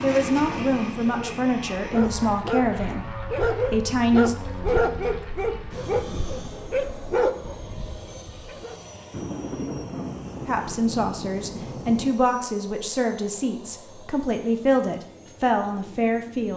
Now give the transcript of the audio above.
There was not room for much furniture in the small caravan. A tiny cups and saucers, and 2 boxes which served as seats, completely filled it, fell on the fair field.